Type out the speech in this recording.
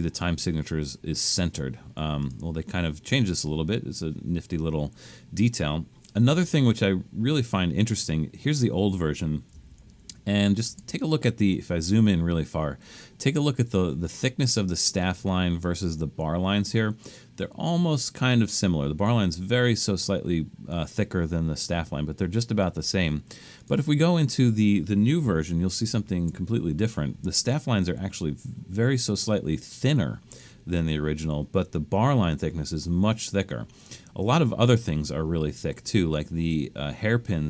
the time signatures is centered. Well, they kind of changed this a little bit. It's a nifty little detail. Another thing which I really find interesting, here's the old version. And just take a look at the, if I zoom in really far, take a look at the thickness of the staff line versus the bar lines here. They're almost kind of similar. The bar line's slightly thicker than the staff line, but they're just about the same. But if we go into the new version, you'll see something completely different. The staff lines are actually slightly thinner than the original, but the bar line thickness is much thicker. A lot of other things are really thick too, like the hairpins